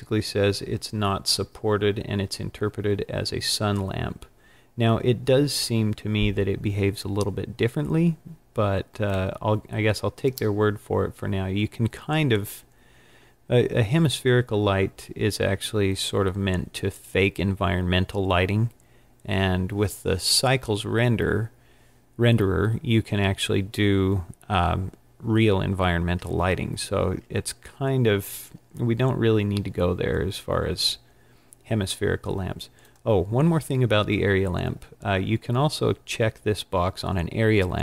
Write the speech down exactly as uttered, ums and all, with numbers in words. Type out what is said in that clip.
basically says it's not supported and it's interpreted as a sun lamp. Now it does seem to me that it behaves a little bit differently, but uh, I'll, I guess I'll take their word for it for now. You can kind of, a, a hemispherical light is actually sort of meant to fake environmental lighting, and with the Cycles render renderer you can actually do um, real environmental lighting. So it's kind of, we don't really need to go there as far as hemispherical lamps. Oh, one more thing about the area lamp. Uh, you can also check this box on an area lamp.